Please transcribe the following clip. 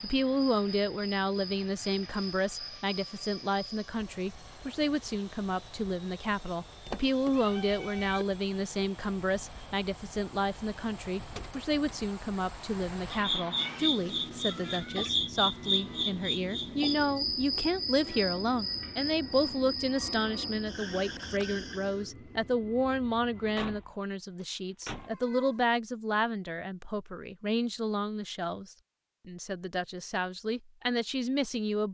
The people who owned it were now living in the same cumbrous, magnificent life in the country, which they would soon come up to live in the capital. The people who owned it were now living in the same cumbrous, magnificent life in the country, which they would soon come up to live in the capital. "Julie," said the Duchess, softly in her ear, "you know, you can't live here alone." And they both looked in astonishment at the white, fragrant rose, at the worn monogram in the corners of the sheets, at the little bags of lavender and potpourri ranged along the shelves. "And," said the Duchess savagely, "and that she's missing you